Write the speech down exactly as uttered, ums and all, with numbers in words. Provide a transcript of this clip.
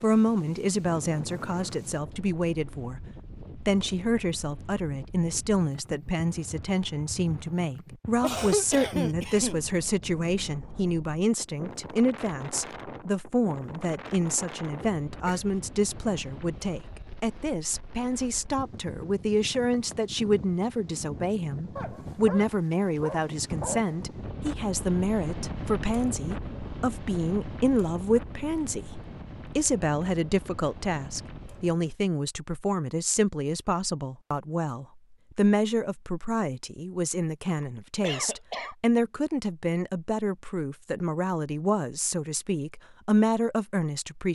For a moment, Isabel's answer caused itself to be waited for. Then she heard herself utter it in the stillness that Pansy's attention seemed to make. Ralph was certain that this was her situation. He knew by instinct, in advance, the form that, in such an event, Osmond's displeasure would take. At this, Pansy stopped her with the assurance that she would never disobey him, would never marry without his consent. He has the merit, for Pansy, of being in love with Pansy. Isabel had a difficult task. The only thing was to perform it as simply as possible. Thought well. The measure of propriety was in the canon of taste, and there couldn't have been a better proof that morality was, so to speak, a matter of earnest appreciation.